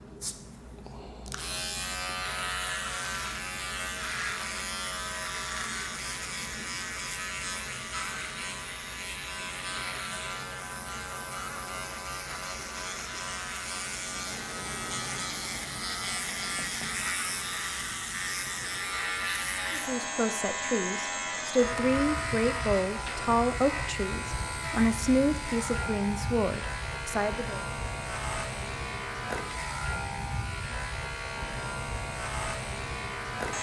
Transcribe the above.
These close-set trees stood 3 great bold, tall oak trees on a smooth piece of green sward beside the door.